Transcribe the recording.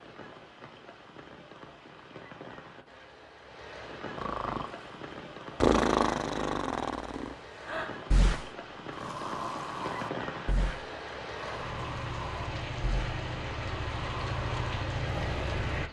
(no speech)